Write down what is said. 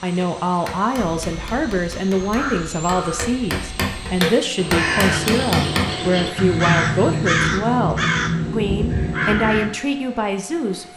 I know all isles and harbors and the windings of all the seas, and this should be Corcyra, where a few wild goat herds dwell. Queen, and I entreat you by Zeus,